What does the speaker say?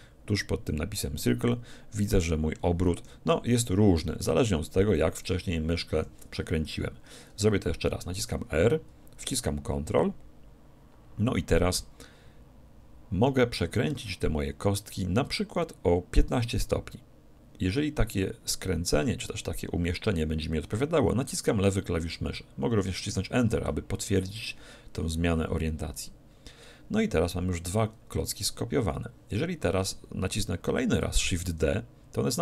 tuż pod tym napisem Circle widzę, że mój obrót jest różny, zależnie od tego, jak wcześniej myszkę przekręciłem. Zrobię to jeszcze raz. Naciskam R, wciskam Ctrl. I teraz mogę przekręcić te moje kostki na przykład o 15 stopni. Jeżeli takie skręcenie, czy też takie umieszczenie będzie mi odpowiadało, naciskam lewy klawisz myszy. Mogę również wcisnąć Enter, aby potwierdzić tę zmianę orientacji. I teraz mam już 2 klocki skopiowane. Jeżeli teraz nacisnę kolejny raz Shift D, to one